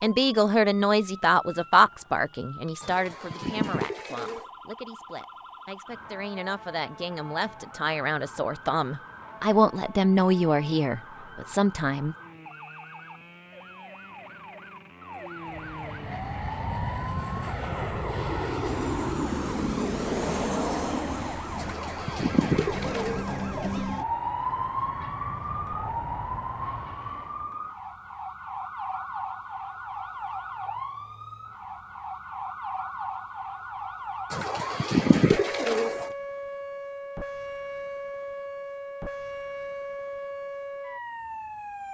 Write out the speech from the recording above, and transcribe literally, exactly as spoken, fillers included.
and Beagle heard a noise he thought was a fox barking, and he started for the tamarack swamp. Lickety-split. I expect there ain't enough of that gingham left to tie around a sore thumb. I won't let them know you are here, but sometime...